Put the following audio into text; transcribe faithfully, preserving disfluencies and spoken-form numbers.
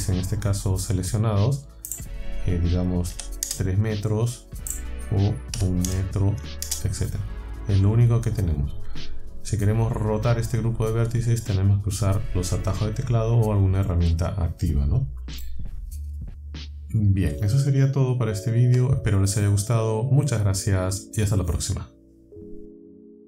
en este caso seleccionados, eh, digamos tres metros o un metro, etcétera. Es lo único que tenemos. Si queremos rotar este grupo de vértices, tenemos que usar los atajos de teclado o alguna herramienta activa, ¿no? Bien, eso sería todo para este vídeo. Espero les haya gustado. Muchas gracias y hasta la próxima.